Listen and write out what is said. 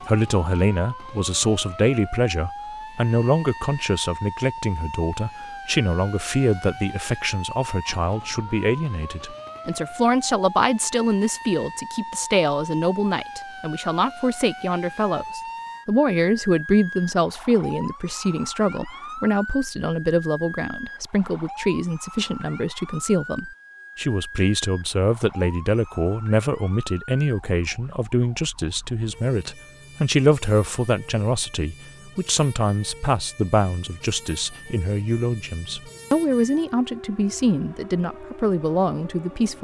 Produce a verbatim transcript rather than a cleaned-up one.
Her little Helena was a source of daily pleasure, and no longer conscious of neglecting her daughter, she no longer feared that the affections of her child should be alienated. And Sir Florence shall abide still in this field to keep the stale as a noble knight, and we shall not forsake yonder fellows. The warriors, who had breathed themselves freely in the preceding struggle, were now posted on a bit of level ground, sprinkled with trees in sufficient numbers to conceal them. She was pleased to observe that Lady Delacour never omitted any occasion of doing justice to his merit, and she loved her for that generosity, which sometimes passed the bounds of justice in her eulogiums. Nowhere was any object to be seen that did not properly belong to the peaceful